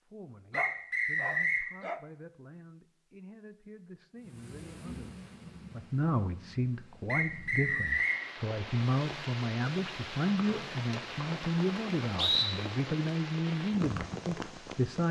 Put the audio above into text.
Formerly, when he had passed by that land, it had appeared the same as any other. But now it seemed quite different. So I came out from my ambush to find you, and I came upon you not at all, and you recognized me immediately. Besides,